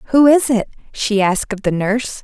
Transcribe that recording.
"Who is it?" she asked of the nurse.